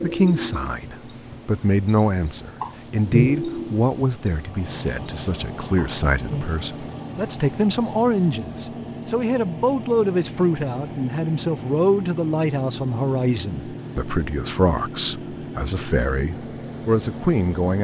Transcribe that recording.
The king sighed, but made no answer. Indeed, what was there to be said to such a clear-sighted person? Let's take them some oranges. So he had a boatload of his fruit out and had himself rowed to the lighthouse on the horizon. The prettiest frocks, as a fairy or as a queen going